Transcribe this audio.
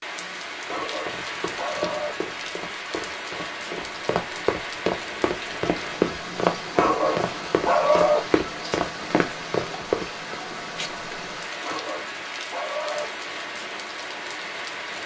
(no speech)